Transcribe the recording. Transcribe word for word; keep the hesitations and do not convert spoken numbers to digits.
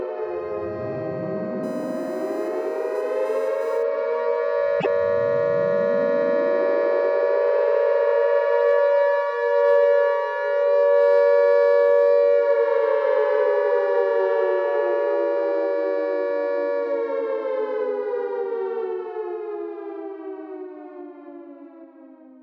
(no speech)